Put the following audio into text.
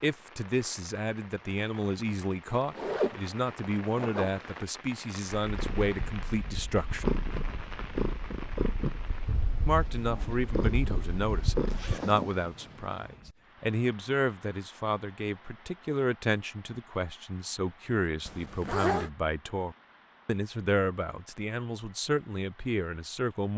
If to this is added that the animal is easily caught, it is not to be wondered at that the species is on its way to complete destruction. Marked enough for even Benito to notice it, not without surprise, and he observed that his father gave particular attention to the questions so curiously propounded by Torres. In minutes or thereabouts, the animals would certainly appear in a circle